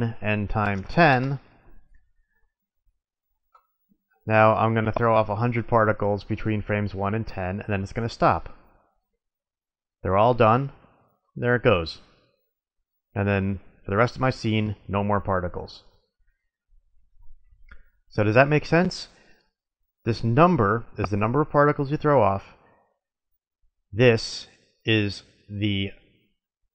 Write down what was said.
and time 10. Now I'm going to throw off 100 particles between frames 1 and 10, and then it's going to stop. They're all done. There it goes. And then for the rest of my scene, no more particles. So does that make sense? This number is the number of particles you throw off. This is the